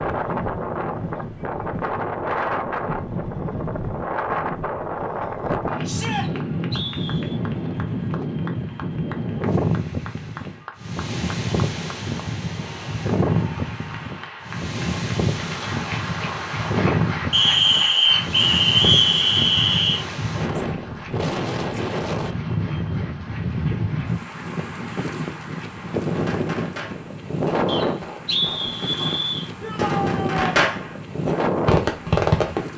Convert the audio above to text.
(no speech)